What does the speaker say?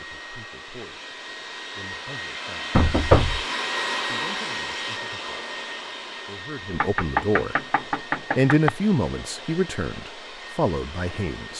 people poised when the puzzle found. He went into the house. They heard him open the door, and in a few moments he returned, followed by Haynes.